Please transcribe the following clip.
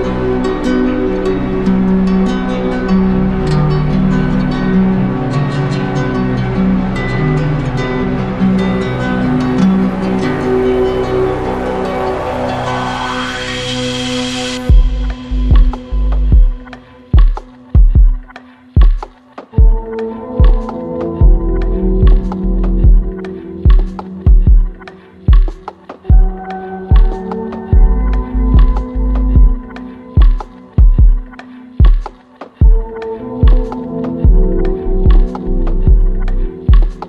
(no speech)